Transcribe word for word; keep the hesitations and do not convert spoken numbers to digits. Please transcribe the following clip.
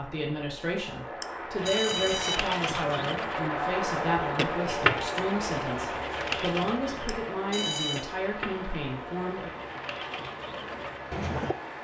the administration. To their great surprise, however, in the face of that ludicrous and extreme sentence, the longest picket line of the entire campaign formed